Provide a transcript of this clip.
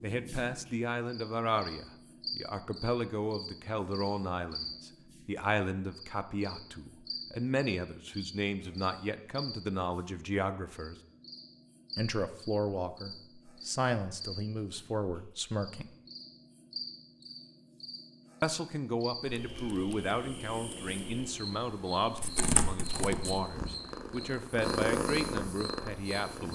They had passed the island of Araria, the archipelago of the Calderon Islands, the island of Capiatu, and many others whose names have not yet come to the knowledge of geographers. Enter a floor walker, silence till he moves forward, smirking. The vessel can go up and into Peru without encountering insurmountable obstacles among its white waters, which are fed by a great number of petty affluents.